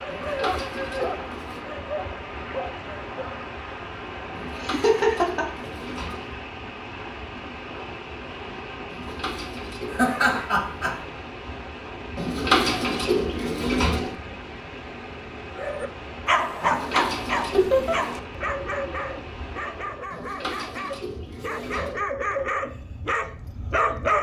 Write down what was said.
(no speech)